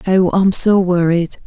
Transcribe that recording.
Oh, I'm so worried.